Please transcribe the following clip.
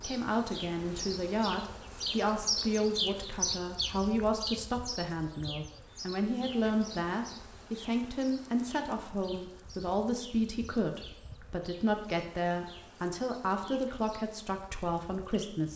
came out again into the yard, he asked the old woodcutter how he was to stop the hand-mill, and when he had learned that, he thanked him and set off home with all the speed he could, but did not get there until after the clock had struck 12 on Christmas